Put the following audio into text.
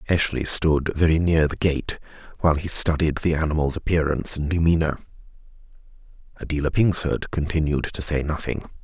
Eshley stood very near the gate while he studied the animal's appearance and demeanour. Adela Pingsford continued to say nothing.